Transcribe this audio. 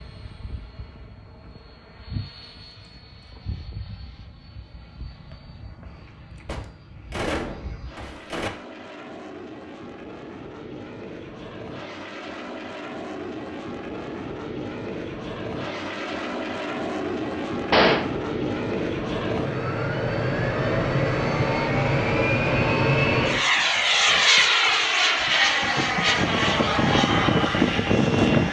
(no speech)